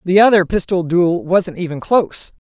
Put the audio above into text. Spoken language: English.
The other pistol duel wasn't even close.